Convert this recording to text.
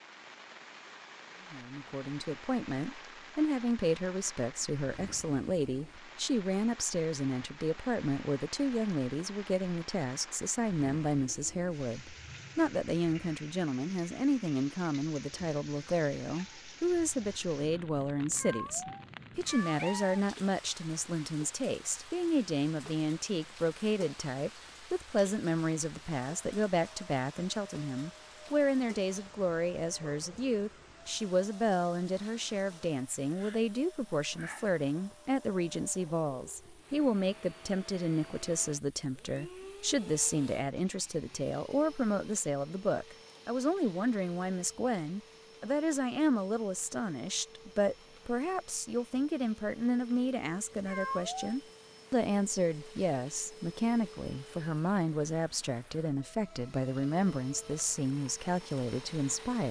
According to appointment, and having paid her respects to her excellent lady, she ran upstairs and entered the apartment where the two young ladies were getting the tasks assigned them by Mrs. Harewood. Not that the young country gentleman has anything in common with the titled Lothario, who is habitually a dweller in cities. Kitchen matters are not much to Miss Linton's taste, being a dame of the antique, brocaded type, with pleasant memories of the past that go back to Bath and Cheltenham, where in their days of glory, as hers of youth, she was a belle and did her share of dancing with a due proportion of flirting at the Regency balls. He will make the tempted iniquitous as the tempter, should this seem to add interest to the tale or promote the sale of the book. I was only wondering why Miss Gwen, that is, I am a little astonished, but perhaps you'll think it impertinent of me to ask another question? Hilda answered yes, mechanically, for her mind was abstracted and affected by the remembrance this scene was calculated to inspire.